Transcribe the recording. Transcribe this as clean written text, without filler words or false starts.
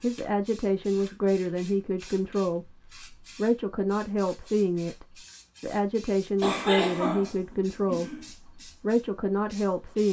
His agitation was greater than he could control. Rachel could not help seeing it. The agitation was greater than he could control. Rachel could not help seeing